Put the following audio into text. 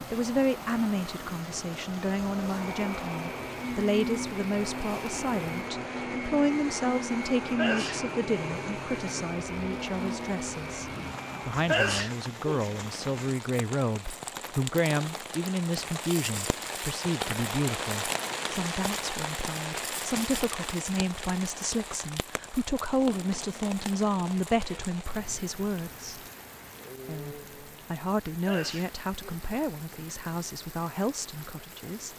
There was a very animated conversation going on among the gentlemen. The ladies, for the most part, were silent, employing themselves in taking notes of the dinner and criticising each other's dresses. Behind her was a girl in a silvery grey robe, whom Graham, even in this confusion, perceived to be beautiful. Some doubts were implied, some difficulties named by Mr. Slickson, who took hold of Mr. Thornton's arm the better to impress his words. I hardly know as yet how to compare one of these houses with our Helston cottages,